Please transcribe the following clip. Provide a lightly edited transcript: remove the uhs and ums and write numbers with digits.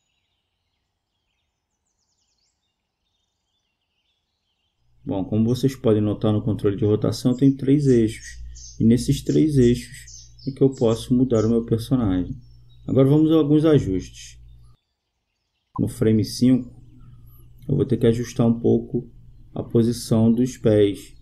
Bom, como vocês podem notar no controle de rotação, eu tenho 3 eixos. E nesses 3 eixos é que eu posso mudar o meu personagem. Agora vamos a alguns ajustes. No frame 5, eu vou ter que ajustar um pouco a posição dos pés.